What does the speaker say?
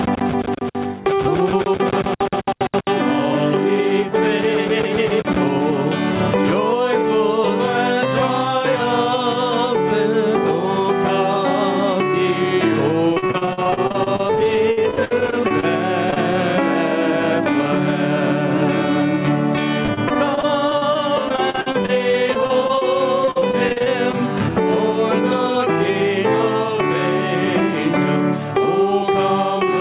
(no speech)